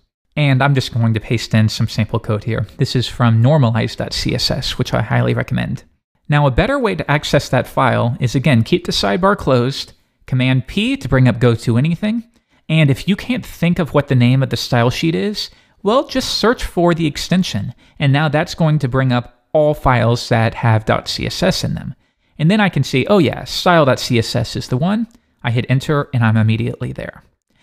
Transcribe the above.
And I'm just going to paste in some sample code here. This is from normalize.css, which I highly recommend. Now, a better way to access that file is, again, keep the sidebar closed, Command P to bring up GoToAnything, and if you can't think of what the name of the style sheet is, well, just search for the extension, and now that's going to bring up all files that have .css in them. And then I can see, oh yeah, style.css is the one. I hit enter, and I'm immediately there.